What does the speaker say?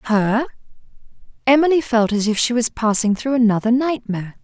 Her? Emily felt as if she was passing through another nightmare.